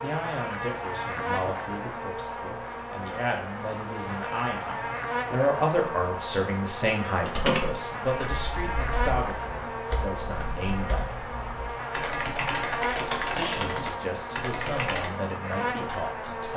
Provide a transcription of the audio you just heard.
The ion differs from the molecule, the corpuscle, and the atom in that it is an ion. There are other arts serving the same high purpose, but the discreet lexicographer does not name them. Tissue suggested to someone that it might be taught to talk.